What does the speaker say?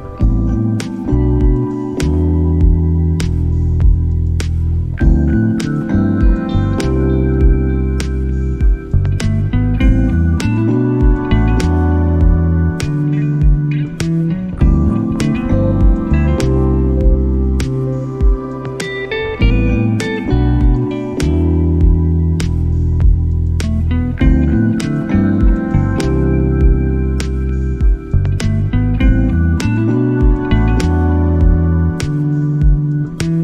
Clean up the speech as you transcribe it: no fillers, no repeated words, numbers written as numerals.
(no speech)